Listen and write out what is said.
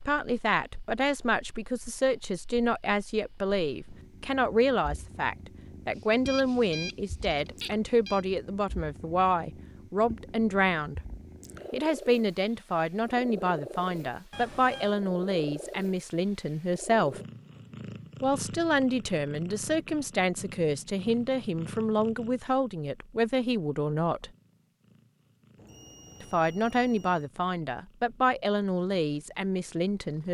Partly that, but as much because the searchers do not as yet believe, cannot realise the fact, that Gwendolyn Wynne is dead and her body at the bottom of the Wye, robbed and drowned. It has been identified not only by the finder, but by Eleanor Lees and Miss Linton herself. While still undetermined, a circumstance occurs to hinder him from longer withholding it, whether he would or not. Not only by the finder, but by Eleanor Lees and Miss Linton herself.